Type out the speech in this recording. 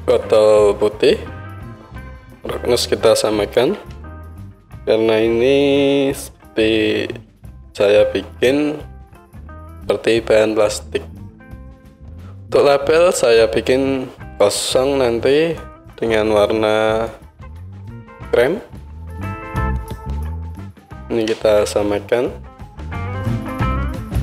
botol putih. Rokness kita samakan, karena ini seperti saya bikin seperti bahan plastik. Untuk label saya bikin kosong nanti dengan warna krem. Ini kita samakan.